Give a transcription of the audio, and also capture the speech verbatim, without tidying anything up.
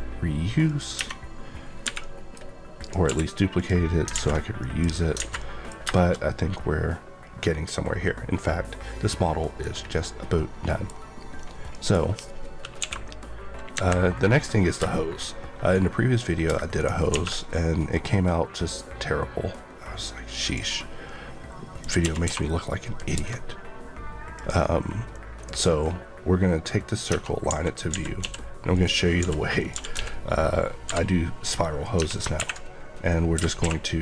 reuse, or at least duplicated it so I could reuse it. But I think we're getting somewhere here. In fact, this model is just about done. So uh, the next thing is the hose. Uh, in the previous video, I did a hose and it came out just terrible. I was like, sheesh, video makes me look like an idiot. Um, so we're gonna take the circle, line it to view, and I'm gonna show you the way uh, I do spiral hoses now. And we're just going to